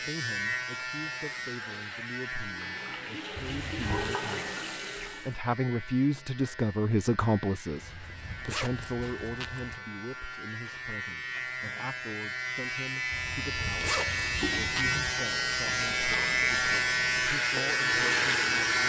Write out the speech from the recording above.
Bayham accused of favoring the new opinion was paid beyond measure, and having refused to discover his accomplices, the Chancellor ordered him to be whipped in his presence, and afterwards sent him to the Tower, where he himself saw him put to death. Pistol and Percy